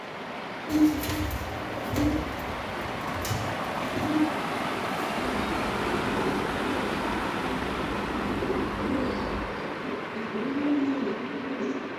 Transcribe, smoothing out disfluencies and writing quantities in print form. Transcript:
(no speech)